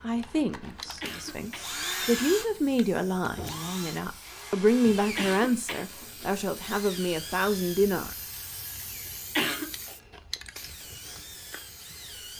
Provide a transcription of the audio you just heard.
I think, said the Sphinx, that you have made your lie long enough. Bring me back her answer. Thou shalt have of me 1,000 dinars.